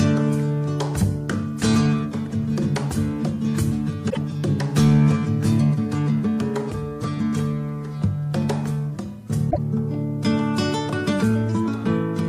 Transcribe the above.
(no speech)